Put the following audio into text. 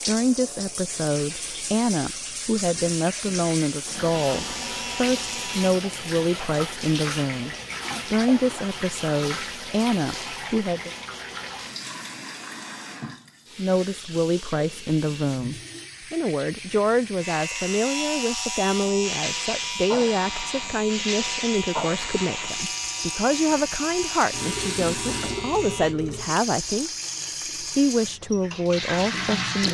During this episode, Anna, who had been left alone in the stall, first noticed Willie Price in the room. During this episode, Anna, who had noticed Willie Price in the room. In a word, George was as familiar with the family as such daily acts of kindness and intercourse could make them. Because you have a kind heart, Mr. Joseph. All the Sedleys have, I think. He wished to avoid all friction